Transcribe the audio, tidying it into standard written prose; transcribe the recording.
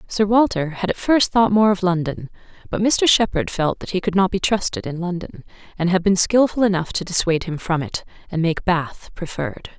Sir Walter had at first thought more of London, but Mr. Shepherd felt that he could not be trusted in London, and had been skilful enough to dissuade him from it, and make Bath preferred.